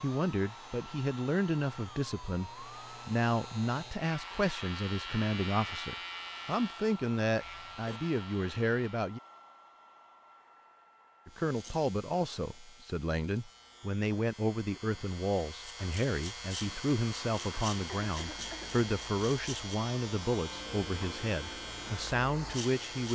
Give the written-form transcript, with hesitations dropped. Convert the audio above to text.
He wondered, but he had learned enough of discipline now not to ask questions of his commanding officer. "I'm thinking that idea of yours, Harry, about Colonel Talbot also," said Langdon, when they went over the earthen walls, and Harry, as he threw himself upon the ground, heard the ferocious whine of the bullets over his head, a sound to which he